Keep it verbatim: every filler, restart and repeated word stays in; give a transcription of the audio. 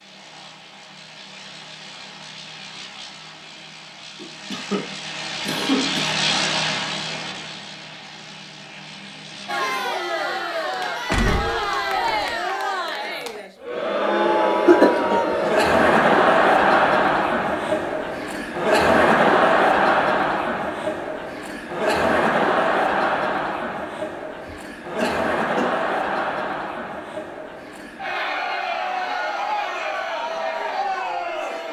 (no speech)